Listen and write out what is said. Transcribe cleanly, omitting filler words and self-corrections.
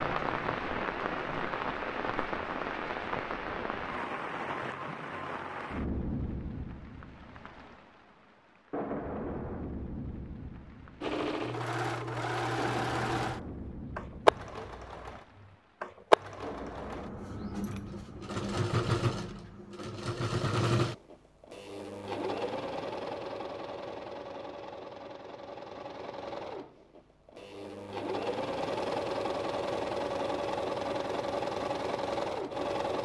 (no speech)